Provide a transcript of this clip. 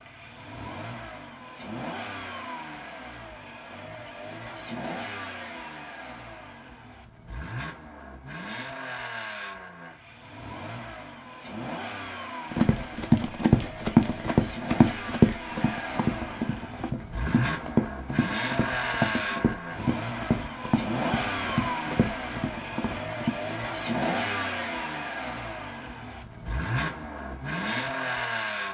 (no speech)